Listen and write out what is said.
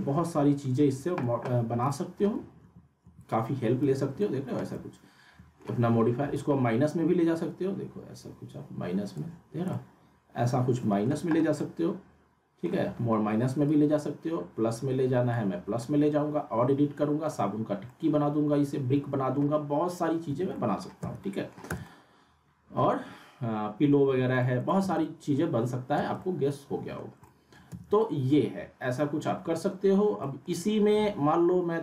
बहुत सारी चीज़ें इससे बना सकते हो, काफ़ी हेल्प ले सकते हो। देख रहे हो ऐसा कुछ अपना मॉडिफायर, इसको आप माइनस में भी ले जा सकते हो। देखो ऐसा कुछ आप माइनस में, देख रहा ऐसा कुछ माइनस में ले जा सकते हो, ठीक है। माइनस में भी ले जा सकते हो, प्लस में ले जाना है मैं प्लस में ले जाऊंगा और एडिट करूंगा, साबुन का टिक्की बना दूंगा, इसे ब्रिक बना दूंगा, बहुत सारी चीज़ें मैं बना सकता हूँ, ठीक है। और पिलो वगैरह है, बहुत सारी चीज़ें बन सकता है, आपको गेस हो गया हो। तो ये है, ऐसा कुछ आप कर सकते हो। अब इसी में मान लो मैं